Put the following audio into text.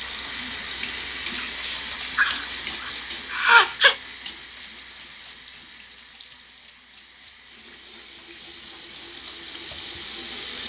(no speech)